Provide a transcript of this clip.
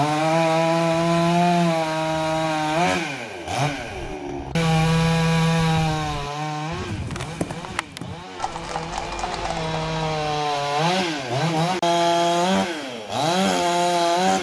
(no speech)